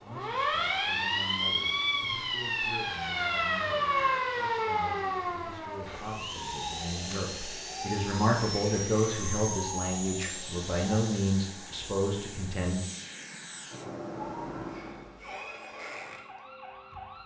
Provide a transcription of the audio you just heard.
It is remarkable that those who held this language were by no means disposed to contend